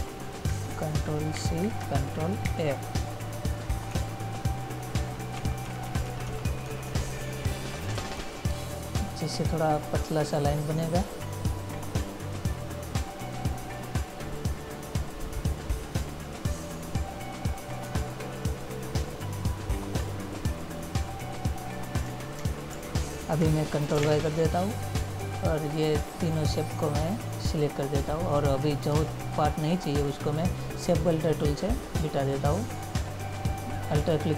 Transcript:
Control C, Control F. जिससे थोड़ा पतला सा लाइन बनेगा। अभी मैं Ctrl Y कर देता हूँ और ये तीनों शेप को मैं सिलेक्ट कर देता हूँ और अभी जो पार्ट नहीं चाहिए उसको मैं शेप बिल्डर टूल से मिटा देता हूँ। Alter click